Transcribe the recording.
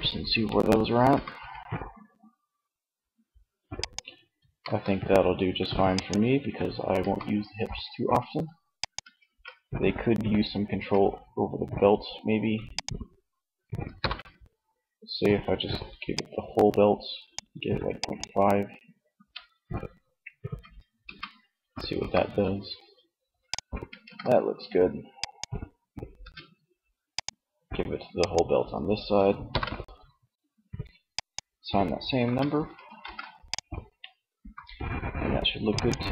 and see where those are at. I think that'll do just fine for me because I won't use the hips too often. They could use some control over the belt, maybe. Let's say if I just give it the whole belt, get it like 0.5. Let's see what that does. That looks good. Give it the whole belt on this side. Assign that same number. And that should look good too.